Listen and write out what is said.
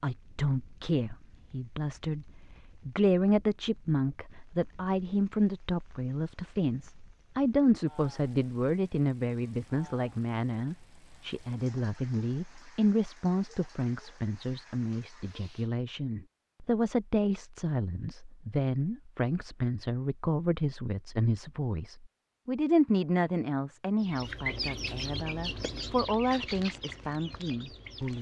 "I don't care," he blustered, glaring at the chipmunk that eyed him from the top rail of the fence. "I don't suppose I did word it in a very business-like manner," she added laughingly, in response to Frank Spencer's amazed ejaculation. There was a dazed silence. Then Frank Spencer recovered his wits and his voice. "We didn't need nothing else anyhow, piped up Arabella, for all our things is found clean.